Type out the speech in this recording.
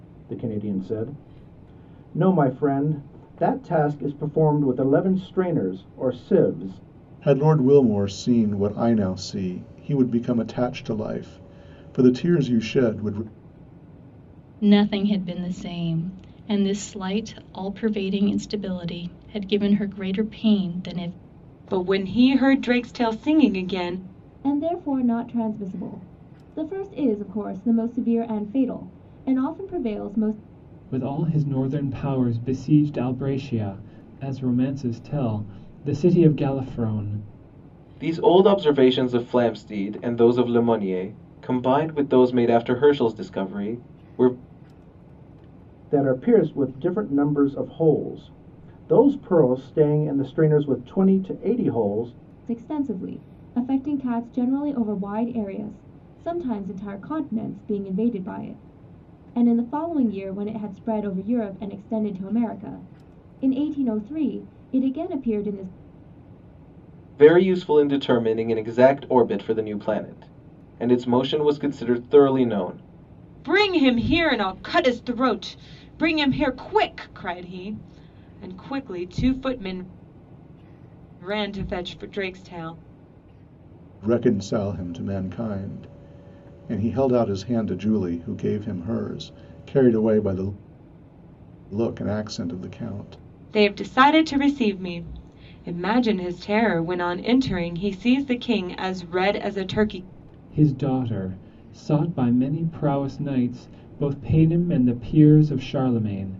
the Canadian said. No, my friend, that task is performed with 11 strainers, or sieves. Had Lord Wilmore seen what I now see, he would become attached to life, for the tears you shed would... Nothing had been the same, and this slight, all-pervading instability had given her greater pain than if... But when he heard Drakestail singing again... And therefore not transmissible. The first is, of course, the most severe and fatal, and often prevails most... With all his northern powers besieged Albracia, as romances tell, the city of Gallifrone. These old observations of Flamsteed and those of Le Monnier, combined with those made after Herschel's discovery, were... that are pierced with different numbers of holes. Those pearls staying in the strainers with 20 to 80 holes... extensively, affecting cats generally over wide areas, sometimes entire continents being invaded by it. And in the following year, when it had spread over Europe and extended to America, in 1803, it again appeared in this... Very useful in determining an exact orbit for the new planet, and its motion was considered thoroughly known. Bring him here and I'll cut his throat! Bring him here quick! Cried he, and quickly 2 footmen ran to fetch for Drakestail. Reconcile him to mankind. And he held out his hand to Julie, who gave him hers, carried away by the look and accent of the Count. They have decided to receive me. Imagine his terror when on entering he sees the king as red as a turkey. His daughter, sought by many prowess knights, both Paynim and the peers of Charlemagne.